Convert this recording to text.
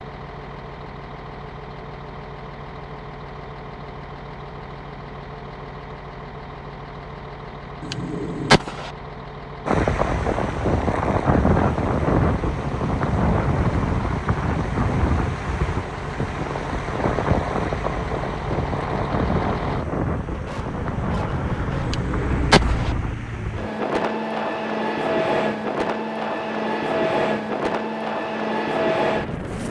(no speech)